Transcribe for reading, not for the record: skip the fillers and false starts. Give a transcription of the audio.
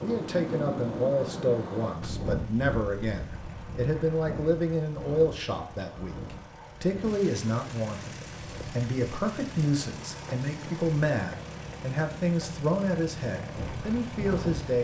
He had taken up an oil stove once, but never again. It had been like living in an oil shop that week. Dickory is not wanted, and be a perfect nuisance and make people mad and have things thrown at his head. Then he feels his day